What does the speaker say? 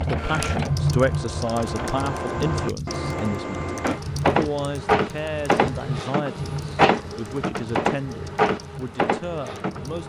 the passions to exercise a powerful influence in this matter. Otherwise, the cares and anxieties with which it is attended would deter most